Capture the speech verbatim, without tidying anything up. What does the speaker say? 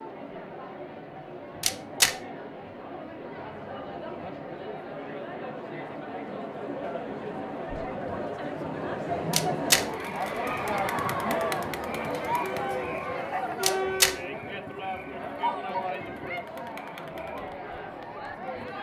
(no speech)